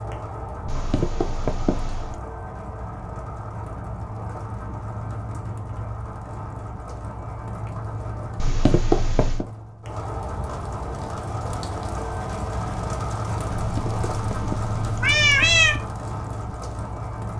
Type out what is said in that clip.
(no speech)